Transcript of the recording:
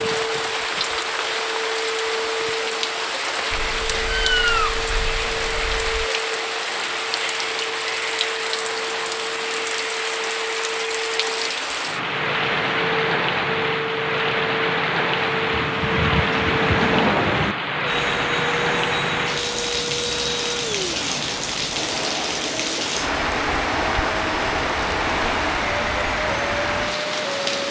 (no speech)